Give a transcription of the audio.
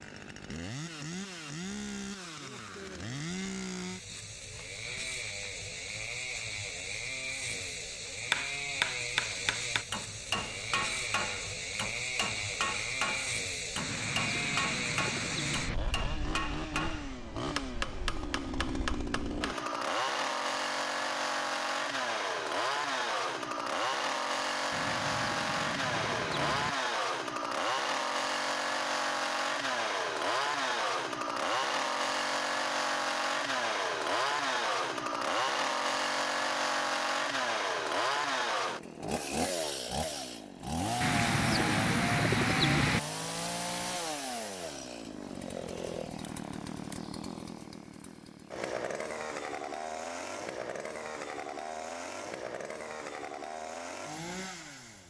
(no speech)